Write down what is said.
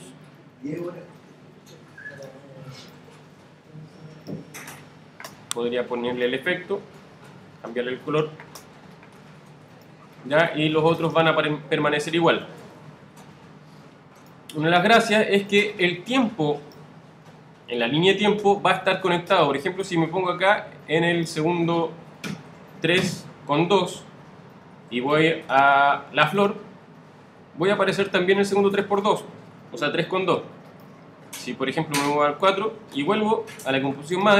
Podría ponerle el efecto, cambiarle el color, ¿ya? Y los otros van a permanecer igual. Una de las gracias es que el tiempo, en la línea de tiempo, va a estar conectado. Por ejemplo, si me pongo acá en el segundo 3,2 y voy a la flor, voy a aparecer también en el segundo 3×2, o sea 3,2. Si por ejemplo me muevo al 4 y vuelvo a la composición madre,